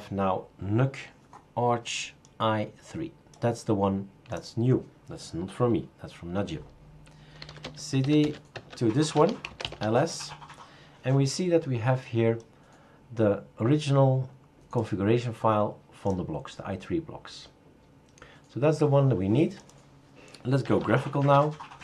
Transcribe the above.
now Nook Arch i3. That's the one that's new. That's not from me, that's from Najib. CD to this one, ls, and we see that we have here the original configuration file from the blocks, the i3 blocks. So that's the one that we need. Let's go graphical now.